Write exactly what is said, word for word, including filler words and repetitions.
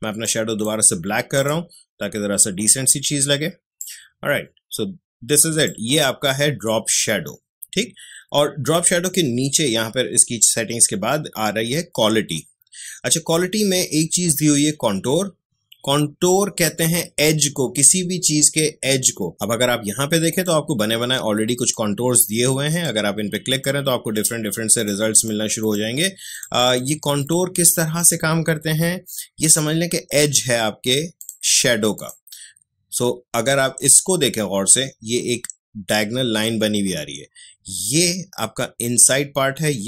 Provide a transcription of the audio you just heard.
मैं अपना शेडो दोबारा से ब्लैक कर रहा हूँ ताकि जरा सा डिसेंट सी चीज लगे। Alright, so this is it, ये आपका है ड्रॉप शेडो, ठीक। और ड्रॉप शेडो के नीचे यहाँ पर इसकी सेटिंग्स के बाद आ रही है क्वालिटी। अच्छा, क्वालिटी में एक चीज दी हुई है कॉन्टोर। कॉन्टोर कहते हैं एज को, किसी भी चीज के एज को। अब अगर आप यहाँ पे देखें तो आपको बने बनाए ऑलरेडी कुछ कॉन्टोर्स दिए हुए हैं। अगर आप इन पे क्लिक करें तो आपको डिफरेंट डिफरेंट से रिजल्ट्स मिलना शुरू हो जाएंगे। आ, ये कॉन्टोर किस तरह से काम करते हैं, ये समझ लें कि एज है आपके शेडो का। सो so, अगर आप इसको देखें गौर से, ये एक डायगोनल लाइन बनी हुई आ रही है, ये आपका इनसाइड पार्ट है,